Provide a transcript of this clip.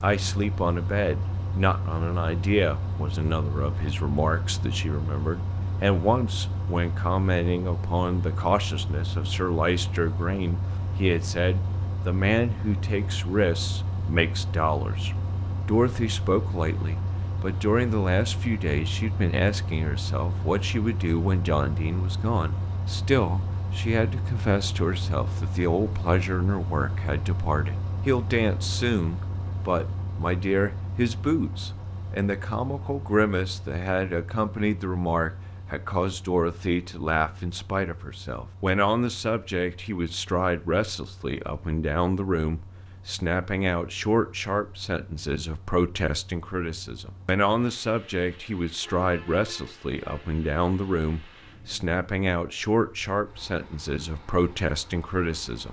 I sleep on a bed, not on an idea, was another of his remarks that she remembered. And once, when commenting upon the cautiousness of Sir Leicester Graham, he had said, "The man who takes risks makes dollars." Dorothy spoke lightly, but during the last few days she'd been asking herself what she would do when John Dene was gone. Still, she had to confess to herself that the old pleasure in her work had departed. "He'll dance soon, but, my dear, his boots," and the comical grimace that had accompanied the remark had caused Dorothy to laugh in spite of herself. When on the subject, he would stride restlessly up and down the room, snapping out short, sharp sentences of protest and criticism. When on the subject, he would stride restlessly up and down the room, snapping out short, sharp sentences of protest and criticism.